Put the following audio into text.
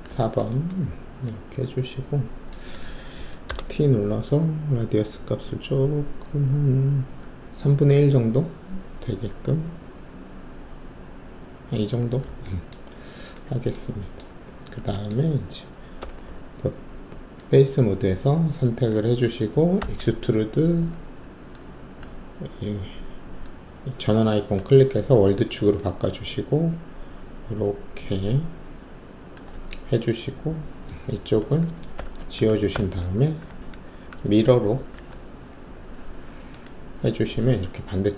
4번 이렇게 해주시고 T 눌러서 라디어스 값을 조금 한 3분의 1 정도 되게끔 이 정도 하겠습니다. 그 다음에 이제 페이스 모드에서 선택을 해주시고 익스트루드 전원 아이콘 클릭해서 월드 축으로 바꿔주시고 이렇게 해주시고 이쪽은 지워주신 다음에 미러로 해주시면 이렇게 반대쪽